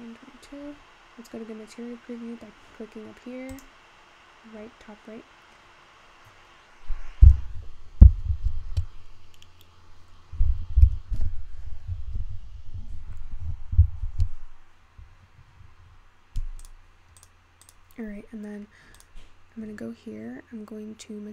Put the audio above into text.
122. Let's go to the material preview by clicking up here, right, top right. Alright, and then I'm going to go here, I'm going to